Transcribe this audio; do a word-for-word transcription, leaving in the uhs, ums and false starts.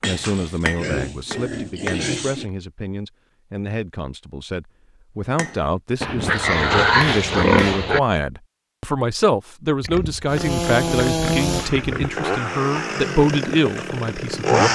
As soon as the mailbag was slipped, he began expressing his opinions, and the head constable said, "Without doubt, this is the soldier Englishmen may required." For myself, there was no disguising the fact that I was beginning to take an interest in her that boded ill for my peace of mind.